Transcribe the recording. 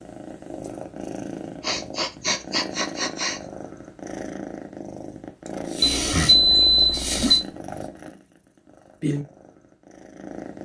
Bim.